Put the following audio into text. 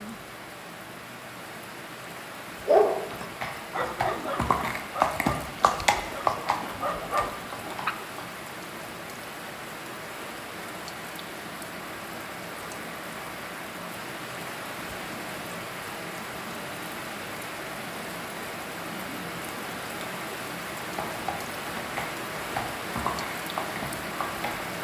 (no speech)